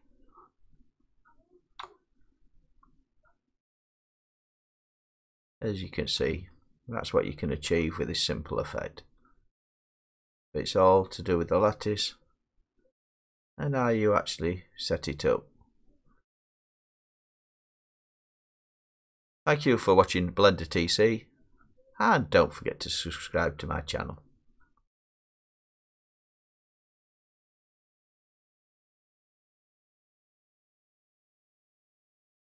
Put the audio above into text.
As you can see, that's what you can achieve with this simple effect. It's all to do with the lattice and how you actually set it up. Thank you for watching Blender TC, and don't forget to subscribe to my channel.